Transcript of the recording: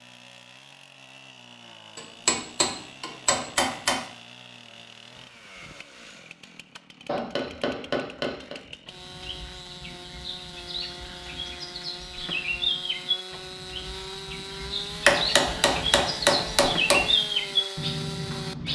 (no speech)